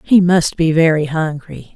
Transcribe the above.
He must be very hungry.